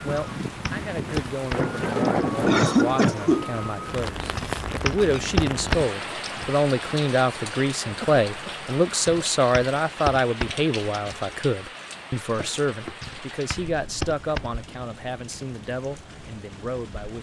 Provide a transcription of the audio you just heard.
Well, I got a good going over the yard while I was walking on account of my clothes. The widow, she didn't scold, but only cleaned off the grease and clay, and looked so sorry that I thought I would behave a while if I could. And for a servant, because he got stuck up on account of having seen the devil and been rode by wicked